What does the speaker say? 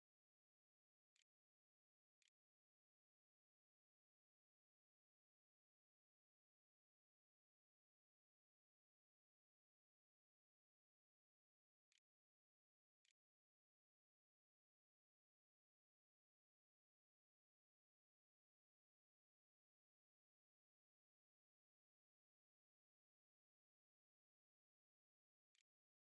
(no speech)